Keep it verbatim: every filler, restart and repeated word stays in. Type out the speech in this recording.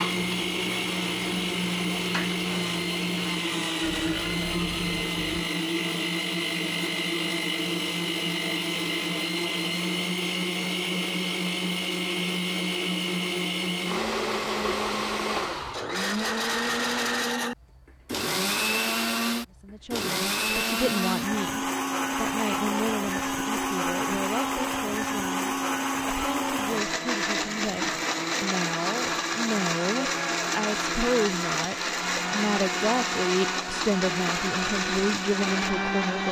Children, but she didn't want me. That night, when Myrna went up to the fever, we were well close quarters now. A plaintive voice greeted me from the bed. No, no, I suppose not. Not exactly, stumbled Matthew, intensely, driven into a corner of the